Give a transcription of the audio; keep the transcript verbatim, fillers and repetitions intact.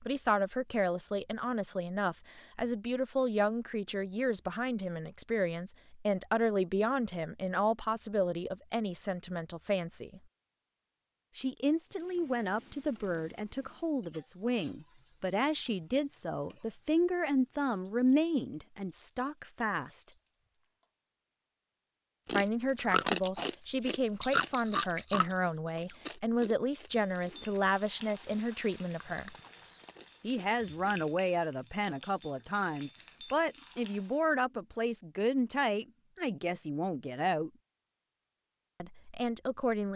but he thought of her carelessly and honestly enough, as a beautiful young creature years behind him in experience, and utterly beyond him in all possibility of any sentimental fancy. She instantly went up to the bird and took hold of its wing, but as she did so, the finger and thumb remained and stuck fast. Finding her tractable, she became quite fond of her in her own way, and was at least generous to lavishness in her treatment of her. He has run away out of the pen a couple of times, but if you board up a place good and tight, I guess he won't get out. And accordingly,